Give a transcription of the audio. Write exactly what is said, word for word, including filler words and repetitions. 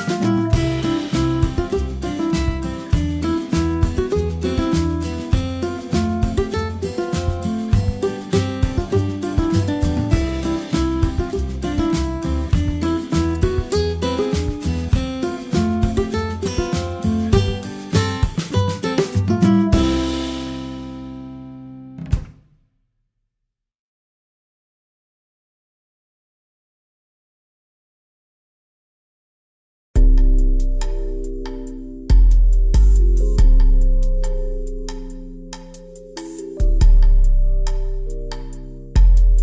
(no speech)